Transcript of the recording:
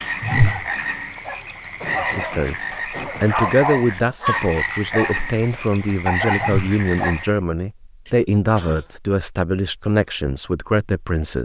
sisters, and together with that support which they obtained from the Evangelical Union in Germany, they endeavored to establish connections with Grete princes.